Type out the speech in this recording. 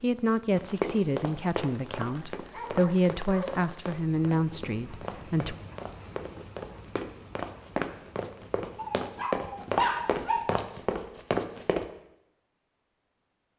He had not yet succeeded in catching the Count, though he had twice asked for him in Mount Street, and